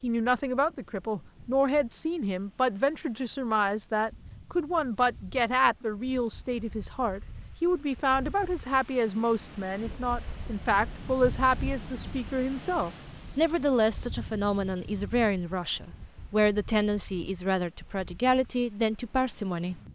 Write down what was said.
He knew nothing about the cripple, nor had seen him, but ventured to surmise that, could one but get at the real state of his heart, he would be found about as happy as most men, if not, in fact, full as happy as the speaker himself. Nevertheless, such a phenomenon is rare in Russia, where the tendency is rather to prodigality than to parsimony.